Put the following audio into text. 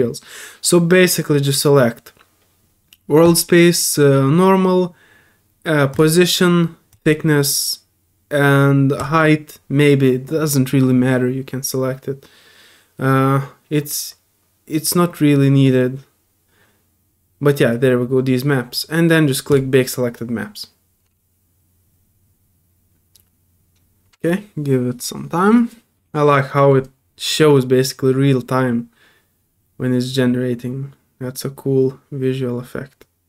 materials. So basically just select world space, normal, position, thickness, and height. Maybe it doesn't really matter, you can select it. It's not really needed, but yeah, there we go, these maps, and then just click bake selected maps. Okay, give it some time. I like how it shows basically real time when it's generating. That's a cool visual effect.